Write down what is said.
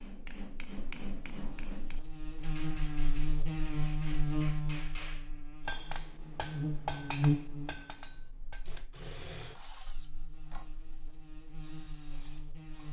(no speech)